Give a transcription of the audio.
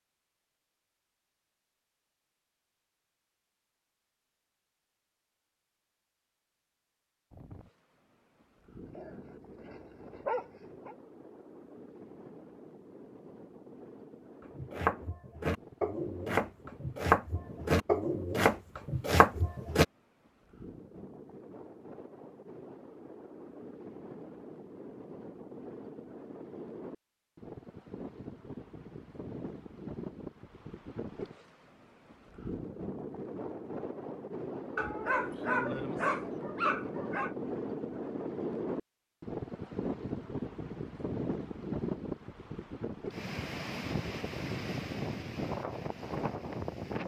(no speech)